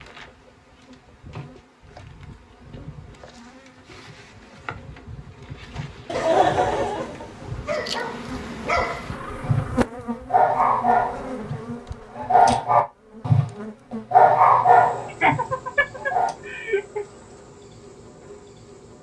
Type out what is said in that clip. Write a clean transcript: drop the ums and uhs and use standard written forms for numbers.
(no speech)